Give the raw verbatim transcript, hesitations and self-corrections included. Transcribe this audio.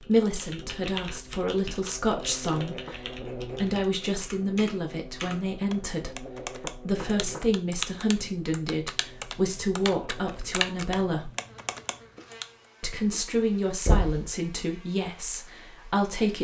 Millicent had asked for a little Scotch song, and I was just in the middle of it when they entered. The first thing Mister Huntingdon did was to walk up to Annabella. Construing your silence into yes, I'll take